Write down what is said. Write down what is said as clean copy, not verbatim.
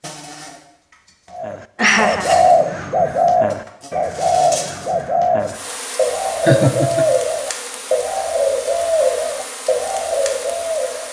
(no speech)